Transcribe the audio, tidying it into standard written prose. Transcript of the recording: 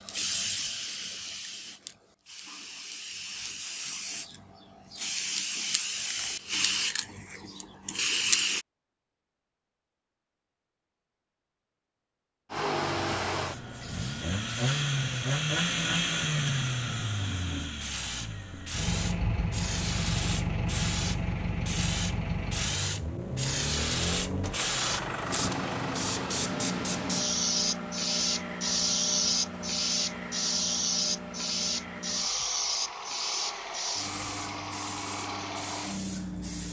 (no speech)